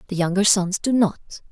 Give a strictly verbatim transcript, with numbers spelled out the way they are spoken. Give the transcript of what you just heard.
The younger sons do not.